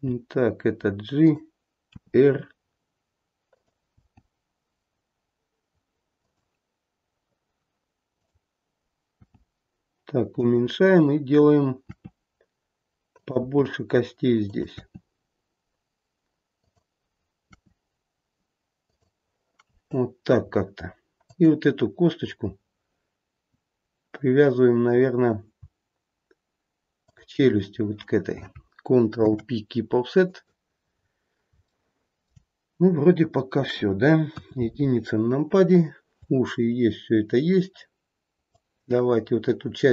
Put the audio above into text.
Так, это G, R. Так, уменьшаем и делаем побольше костей здесь. Вот так как-то. И вот эту косточку привязываем, наверное, к челюсти, вот к этой. Ctrl-P, Keep Offset. Ну, вроде пока все, да? Единица на нампаде. Уши есть, все это есть. Давайте вот эту часть